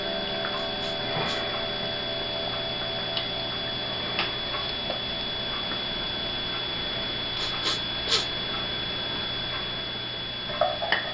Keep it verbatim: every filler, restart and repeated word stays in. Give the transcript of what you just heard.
(no speech)